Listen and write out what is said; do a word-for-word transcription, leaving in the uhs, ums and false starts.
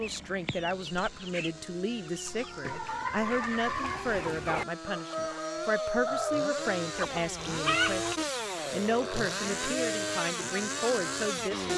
strength that I was not permitted to leave the sick room, I heard nothing further about my punishment, for I purposely refrained from asking any questions, and no person appeared inclined to bring forward so distant